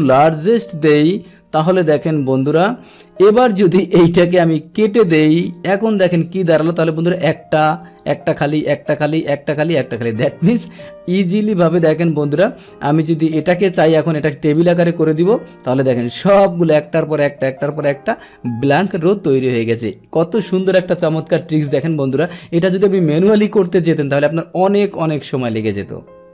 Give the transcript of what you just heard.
Largest দেই তাহলে দেখেন বন্ধুরা এবার যদি এইটাকে আমি কেটে দেই এখন দেখেন কি দাঁড়ালো তাহলে বন্ধুরা একটা খালি দ্যাট মিনস ইজিলি ভাবে দেখেন বন্ধুরা আমি যদি এটাকে চাই এখন এটা টেবিল আকারে করে দিব তাহলে দেখেন সবগুলো একটার পর একটা ব্ল্যাঙ্ক রো তৈরি হয়ে গেছে। কত সুন্দর একটা চমৎকার ট্রিক্স দেখেন বন্ধুরা। এটা যদি আপনি ম্যানুয়ালি করতে যেতেন তাহলে আপনার অনেক সময় লেগে যেত।